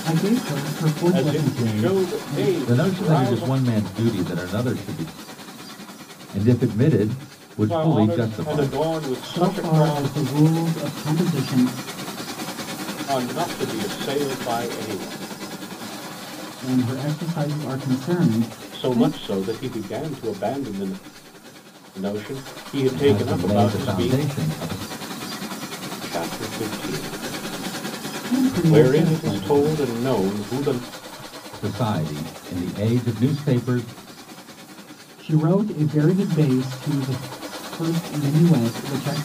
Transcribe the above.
I gave her full blessing. The notion that it is one man's duty that another should be, and if admitted, would fully justify. So far as the rules of composition are not to be assailed by anyone. And her exercises are concerned. So much so that he began to abandon the notion he had taken up about his being. Chapter 15, wherein it is told and known who the society in the age of newspapers. She wrote a very good base to the first minuet, which I